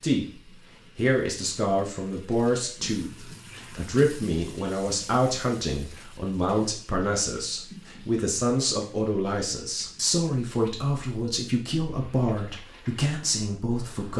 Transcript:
See, here is the scar from the boar's tooth that ripped me when I was out hunting on Mount Parnassus with the sons of Autolycus. Sorry for it afterwards. If you kill a bard, you can't sing both for God